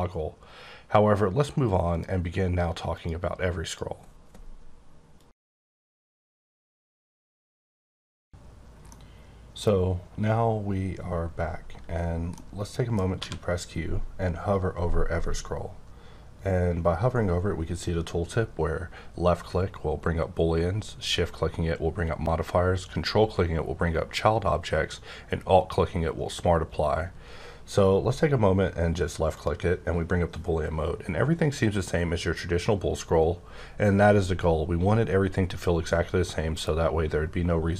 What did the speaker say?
toggle. However, let's move on and begin now talking about every scroll. So now we are back, and let's take a moment to press Q and hover over every scroll. And by hovering over it, we can see the tooltip where left click will bring up booleans, shift clicking it will bring up modifiers, control clicking it will bring up child objects, and alt clicking it will smart apply. So let's take a moment and just left click it, and we bring up the boolean mode, and everything seems the same as your traditional bool scroll, and that is the goal. We wanted everything to feel exactly the same, so that way there would be no reason